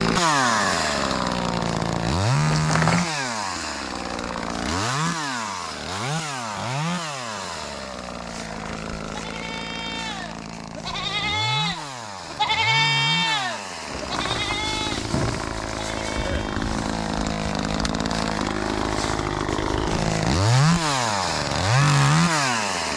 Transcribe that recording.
(no speech)